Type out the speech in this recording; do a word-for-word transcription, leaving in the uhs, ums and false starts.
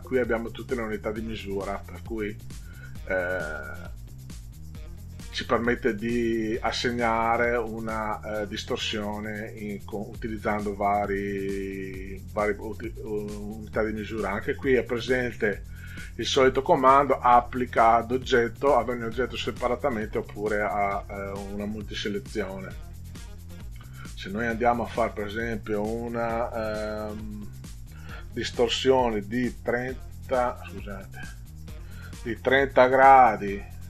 qui abbiamo tutte le unità di misura, per cui eh, ci permette di assegnare una eh, distorsione in, con, utilizzando vari, vari uti, unità di misura. Anche qui è presente il solito comando applica ad oggetto, ad ogni oggetto separatamente, oppure a eh, una multiselezione. Se noi andiamo a fare per esempio una ehm, distorsione di trenta, scusate, di trenta gradi